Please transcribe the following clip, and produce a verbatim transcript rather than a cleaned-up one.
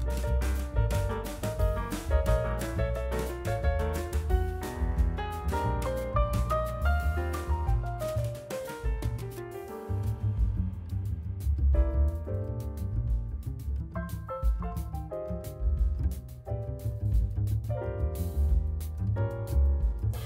(no speech)